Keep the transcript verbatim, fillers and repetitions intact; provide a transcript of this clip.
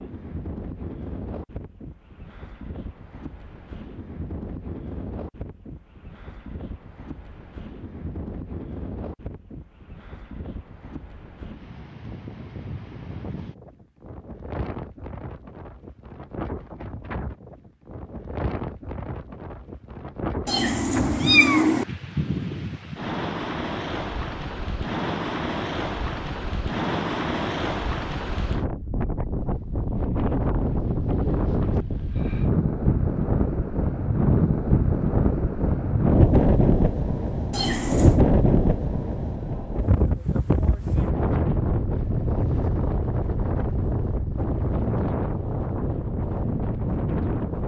(no speech)